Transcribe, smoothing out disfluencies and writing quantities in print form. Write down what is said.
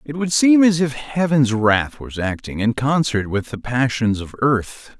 It would seem as if heaven's wrath was acting in concert with the passions of earth,